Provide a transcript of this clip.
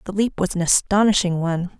The leap was an astonishing one.